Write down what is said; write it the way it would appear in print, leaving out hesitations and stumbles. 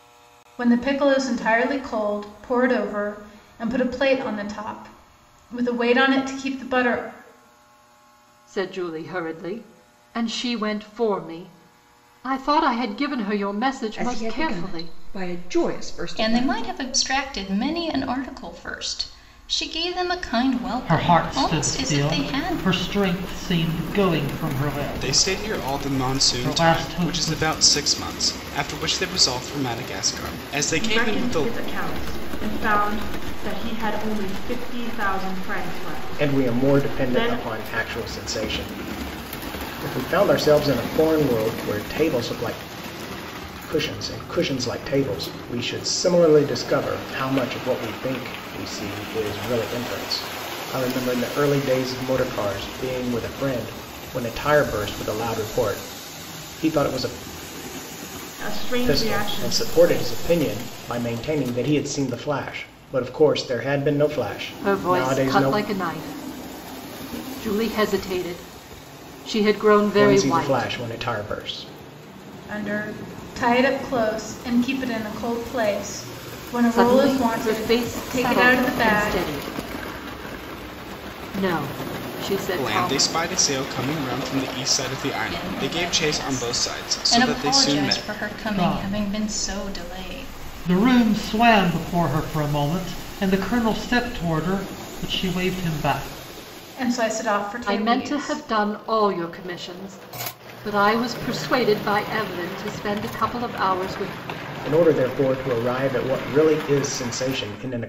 When the pickle is entirely cold, pour it over and put a plate on the top, with a weight on it to keep the butter, said Julie hurriedly, and she went for me. I thought I had given her your message most carefully. By a joyous burst of laughter. And they might have abstracted many an article first. She gave them a kind welcome, her heart stood still, her strength seemed going from her lips. They stayed here all the monsoon time, which is about 6 months, after which they resolved for Madagascar. As they came in with his accounts and found that he had only 50,000 francs left. And we are more dependent upon actual sensation. If we found ourselves in a foreign world where tables look like cushions and cushions like tables, we should similarly discover how much of what we think we see is really inference. I remember in the early days of motor cars being with a friend when a tire burst with a loud report. He thought it was a strange reaction and supported his opinion by maintaining that he had seen the flash. But of course there had been no flash. Her voice cut like a knife. Julie hesitated. She had grown very white. The flash when a tire bursts. Tie it up close and keep it in a cold place. When a roll is wanted, take it out of the bag. No, she said calmly. They spied a sail coming around from the east side of the island. They gave chase on both sides, so that they soon met. And apologized for her coming, having been so delayed. The room swam before her for a moment, and the colonel stepped toward her, but she waved him back. And so I set off for table use. I meant to have done all your commissions, but I was persuaded by Evelyn to spend a couple of hours with her. In order, therefore, to arrive at what really is sensation in an